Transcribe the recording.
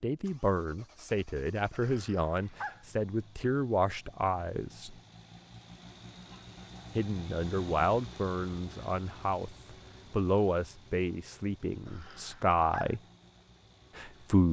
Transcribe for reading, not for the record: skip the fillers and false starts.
Davy Byrne, sated after his yawn, said with tear-washed eyes, "Hidden under wild ferns on Howth, below us bay sleeping sky. Food